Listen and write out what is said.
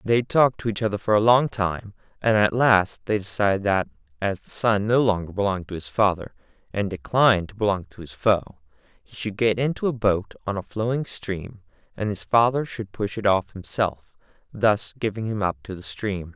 They talked to each other for a long time, and at last they decided that, as the son no longer belonged to his father, and declined to belong to his foe, he should get into a boat on a flowing stream, and his father should push it off himself, thus giving him up to the stream.